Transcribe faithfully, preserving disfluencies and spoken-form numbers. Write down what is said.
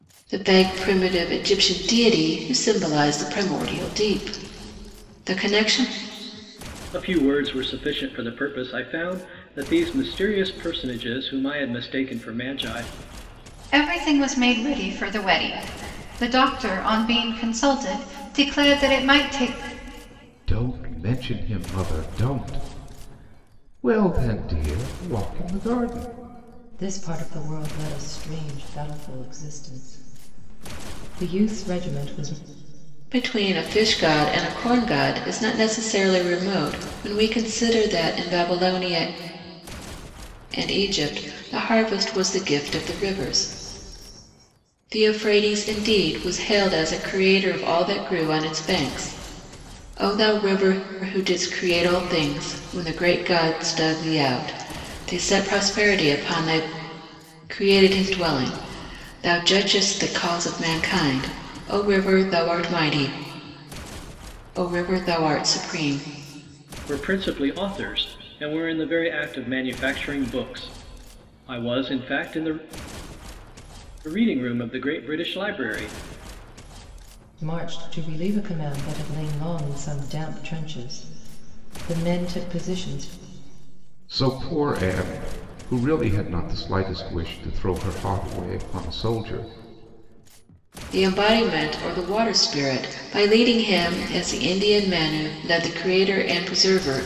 the vague primitive Egyptian deity who symbolized the primordial deep. The connection? A few words were sufficient for the purpose. I found that these mysterious personages whom I had mistaken for magi. Everything was made ready for the wedding. The doctor, on being consulted, declared that it might take... Don't mention him, Mother, don't. Well then, dear, walk in the garden. This part of the world led a strange, battleful existence. The youth's regiment was... Between a fish god and a corn god is not necessarily remote when we consider that in Babylonia and Egypt, the harvest was the gift of the rivers. The Euphrates indeed was hailed as a creator of all that grew on its banks. O thou river who didst create all things, when the great gods dug thee out, they set prosperity upon thy created his dwelling. Thou judgest the cause of mankind. O river, thou art mighty. O river, thou art supreme. We're principally authors, and we're in the very act of manufacturing books. I was, in fact, in the, the reading room of the Great British Library. Marched to relieve a command that had lain long in some damp trenches. The men took positions. So poor Anne, who really had not the slightest wish to throw her heart away upon a soldier. The embodiment, or the water spirit, by leading him as the Indian Manu led the creator and preserver